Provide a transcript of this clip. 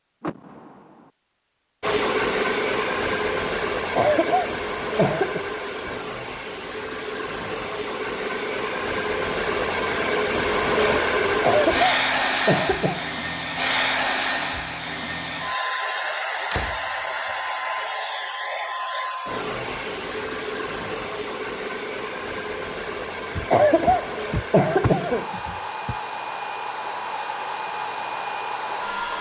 (no speech)